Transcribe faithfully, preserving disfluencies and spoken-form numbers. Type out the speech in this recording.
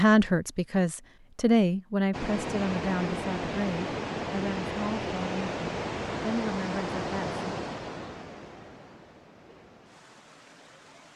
hand hurts because today, when I pressed it on the down beside the grave, I ran a small thought into it. Then remembered that that's